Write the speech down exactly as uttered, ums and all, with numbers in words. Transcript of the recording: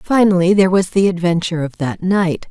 Finally, there was the adventure of that night.